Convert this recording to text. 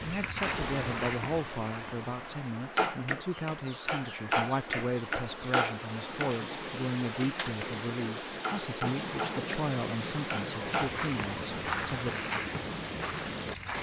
He had sat together by the hall fire for about 10 minutes, when he took out his handkerchief and wiped away the perspiration from his forehead, drawing a deep breath of relief. "Was it he which the trial and sentence of 2 criminals?" said Little John.